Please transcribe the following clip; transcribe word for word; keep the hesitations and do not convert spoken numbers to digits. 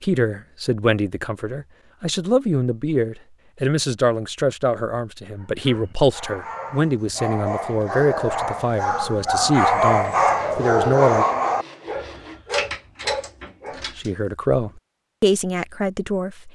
"Peter," said Wendy the comforter, "I should love you in the beard." And Missus Darling stretched out her arms to him, but he repulsed her. Wendy was standing on the floor very close to the fire so as to see to dawn, for there was no other. She heard a crow. Gazing at, cried the dwarf,